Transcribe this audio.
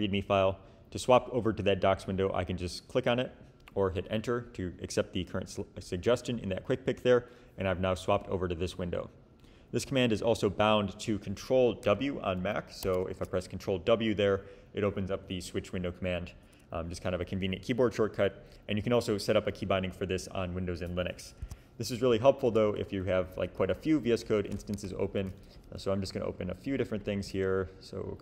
README file. To swap over to that docs window, I can just click on it or hit enter to accept the current suggestion in that quick pick there, and I've now swapped over to this window. This command is also bound to Control W on Mac, so if I press Control W there, it opens up the switch window command, just kind of a convenient keyboard shortcut, and you can also set up a key binding for this on Windows and Linux. This is really helpful though if you have like quite a few VS Code instances open, so I'm just going to open a few different things here. So